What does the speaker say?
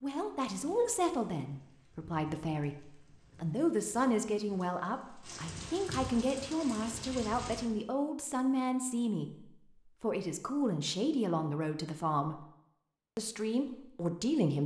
"Well, that is all settled then," replied the fairy. "And though the sun is getting well up, I think I can get to your master without letting the old Sun Man see me, for it is cool and shady along the road to the farm. The stream, ordealing him